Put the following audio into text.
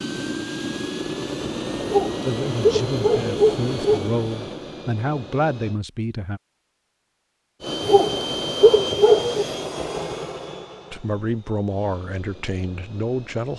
The little jibber their first roll, and how glad they must be to have Marie Bromar entertained no gentle